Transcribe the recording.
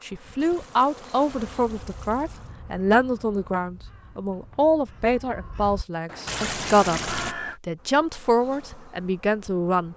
She flew out over the front of the cart and landed on the ground, among all of Peter and Paul's legs, and got up. They jumped forward and began to run,